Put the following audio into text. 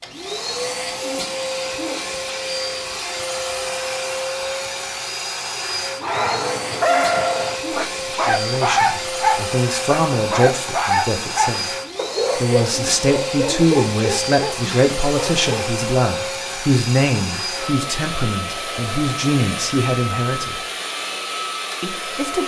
The things far more dreadful than death itself. There was the stately tomb where slept the great politician of his blood, whose name, whose temperament, and whose genius he had inherited. If Mr.